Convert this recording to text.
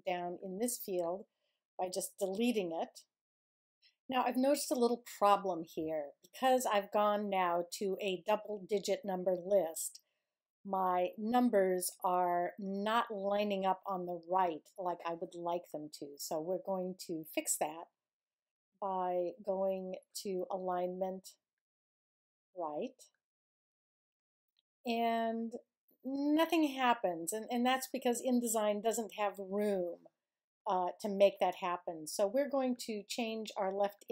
down in this field by just deleting it. Now I've noticed a little problem here. Because I've gone now to a double-digit number list, my numbers are not lining up on the right like I would like them to. So we're going to fix that by going to Alignment Right. And nothing happens, and that's because InDesign doesn't have room to make that happen. So we're going to change our left